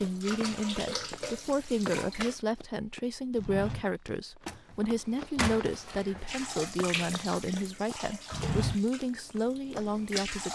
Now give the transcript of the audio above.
been reading in bed, the forefinger of his left hand tracing the Braille characters, when his nephew noticed that a pencil the old man held in his right hand was moving slowly along the opposite